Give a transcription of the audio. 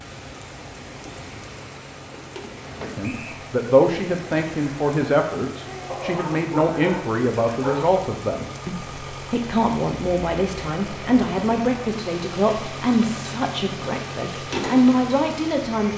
That though she had thanked him for his efforts, she had made no inquiry about the result of them. It can't want more by this time, and I had my breakfast at 8 o'clock, and such a breakfast, and my right dinner time